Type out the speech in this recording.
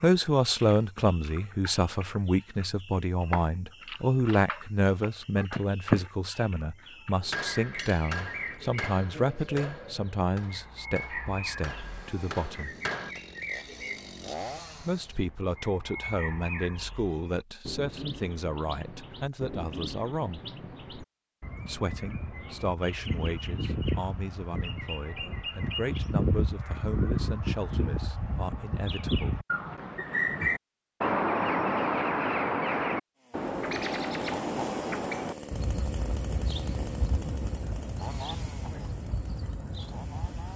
Those who are slow and clumsy, who suffer from weakness of body or mind, or who lack nervous, mental, and physical stamina, must sink down, sometimes rapidly, sometimes step by step, to the bottom. Most people are taught at home and in school that certain things are right and that others are wrong. Sweating, starvation wages, armies of unemployed, and great numbers of the homeless and shelterless are inevitable.